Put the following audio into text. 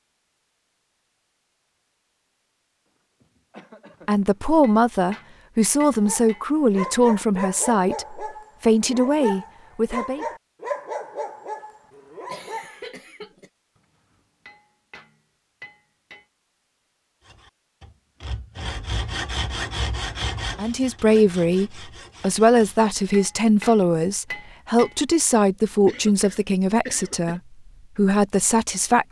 And the poor mother, who saw them so cruelly torn from her sight, fainted away with her baby. And his bravery, as well as that of his 10 followers, helped to decide the fortunes of the King of Exeter, who had the satisfaction